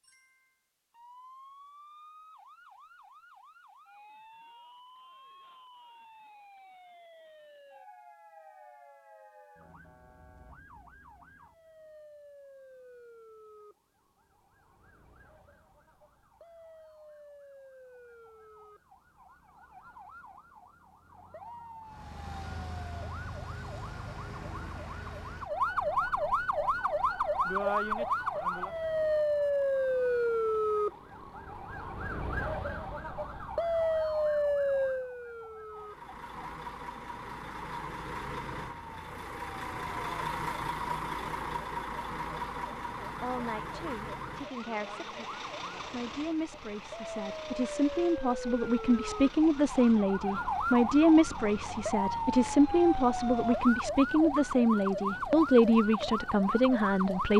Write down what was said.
Dua unit ambil. All night too, taking care of sick people. My dear Miss Brace, he said, it is simply impossible that we can be speaking of the same lady. My dear Miss Brace, he said, it is simply impossible that we can be speaking of the same lady. The old lady reached out a comforting hand and placed